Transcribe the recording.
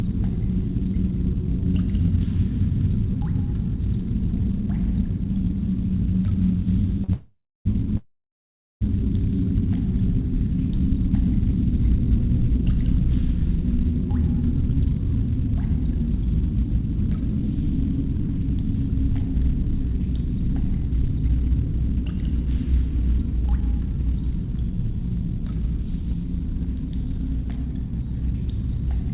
(no speech)